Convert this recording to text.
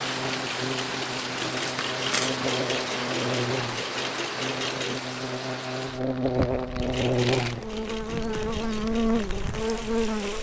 (no speech)